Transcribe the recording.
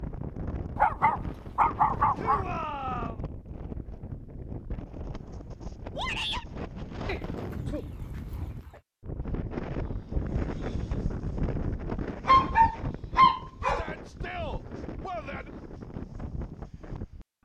What are you?